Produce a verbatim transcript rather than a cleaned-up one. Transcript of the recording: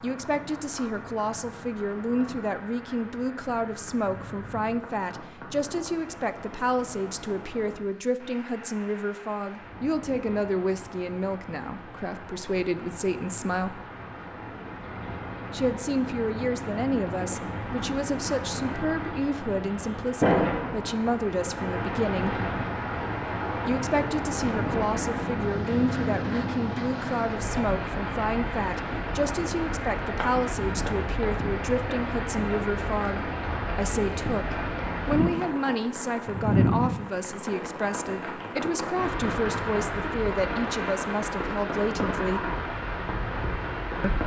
You expected to see her colossal figure loom through that reeking blue cloud of smoke from frying fat, just as you expect the Palisades to appear through a drifting Hudson River fog. "You'll take another whiskey and milk now," Kraft persuaded with Satan's smile. She had seen fewer years than any of us, but she was of such superb Evehood and simplicity that she mothered us from the beginning. You expected to see her colossal figure loom through that reeking blue cloud of smoke from frying fat, just as you expect the Palisades to appear through a drifting Hudson River fog. I say took. When we had money, Cypher got it off of us, as he expressed it. It was Kraft who first voiced the fear that each of us must have held latently.